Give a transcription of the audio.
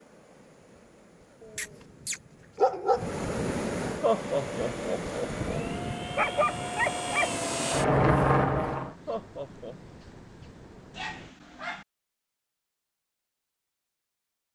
(no speech)